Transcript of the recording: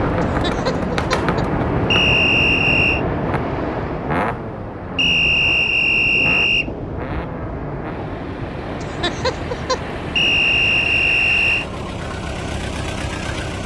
(no speech)